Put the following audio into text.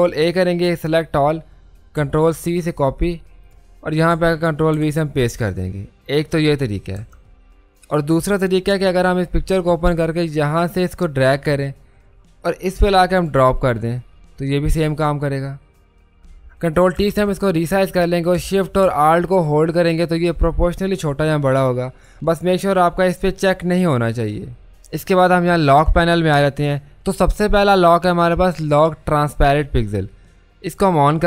Control ए करेंगे select all, control C से copy और यहाँ पे कंट्रोल वी से हम पेस्ट कर देंगे। एक तो ये तरीका है। और दूसरा तरीका है कि अगर हम इस पिक्चर को ओपन करके यहाँ से इसको ड्रैग करें और इस पे ला के हम ड्रॉप कर दें तो ये भी सेम काम करेगा। कंट्रोल टी से हम इसको रीसाइज कर लेंगे और शिफ्ट और आल्ट को होल्ड करेंगे तो ये प्रोपोर्शनली छोटा या बड़ा होगा। बस मेक श्योर आपका इस पर चेक नहीं होना चाहिए। इसके बाद हम यहाँ लॉक पैनल में आ जाते हैं। तो सबसे पहला लॉक है हमारे पास लॉक ट्रांसपेरेंट पिक्सल, इसको हम ऑन